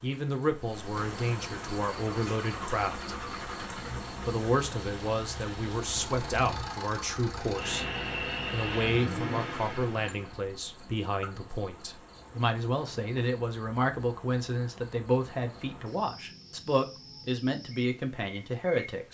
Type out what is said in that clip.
Even the ripples were a danger to our overloaded craft. But the worst of it was that we were swept out of our true course and away from our proper landing place behind the point. We might as well say that it was a remarkable coincidence that they both had feet to wash. This book is meant to be a companion to Heretics,